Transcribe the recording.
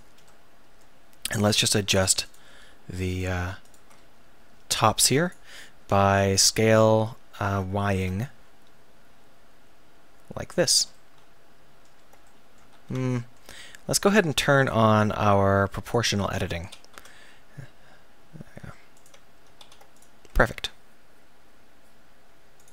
And let's just adjust the tops here by scale Y-ing like this. Let's go ahead and turn on our proportional editing. Perfect.